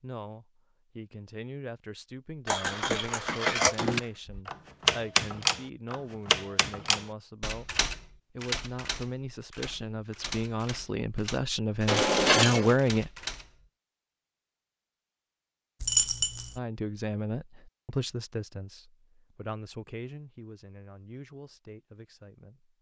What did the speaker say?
No, he continued after stooping down and giving a short examination. I can see no wound worth making a fuss about. It was not from any suspicion of its being honestly in possession of him, now wearing it. Trying to examine it. Accomplish this distance. But on this occasion, he was in an unusual state of excitement.